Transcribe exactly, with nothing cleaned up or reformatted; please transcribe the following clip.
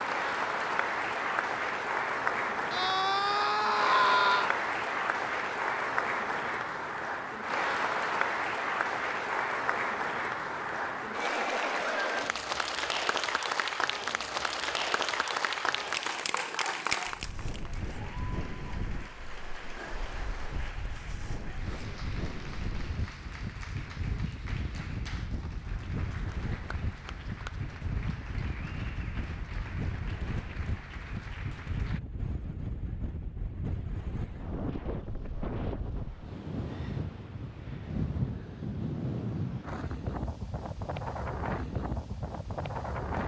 (no speech)